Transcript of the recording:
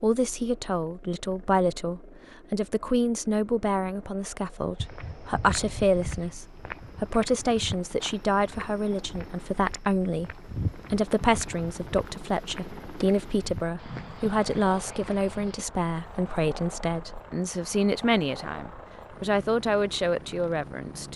All this he had told, little by little, and of the Queen's noble bearing upon the scaffold, her utter fearlessness, her protestations that she died for her religion and for that only, and of the pesterings of Dr. Fletcher, Dean of Peterborough, who had at last given over in despair and prayed instead. "And have seen it many a time, but I thought I would show it to your reverence